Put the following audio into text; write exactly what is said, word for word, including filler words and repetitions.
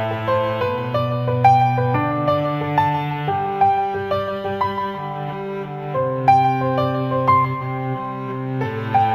(no speech)